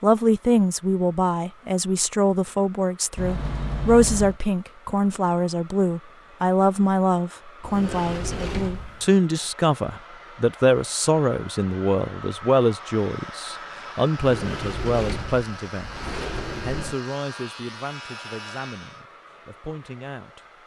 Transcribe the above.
Lovely things we will buy as we stroll the faubourgs through. Roses are pink, cornflowers are blue. I love my love, cornflowers are blue. Soon discover that there are sorrows in the world as well as joys, unpleasant as well as pleasant events. Hence arises the advantage of examining, of pointing out,